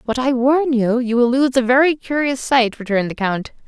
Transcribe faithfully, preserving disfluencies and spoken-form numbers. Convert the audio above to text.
But I warn you, you will lose a very curious sight, returned the Count.